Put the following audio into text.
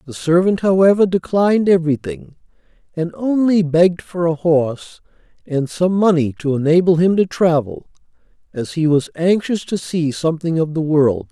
The servant, however, declined everything, and only begged for a horse and some money to enable him to travel, as he was anxious to see something of the world.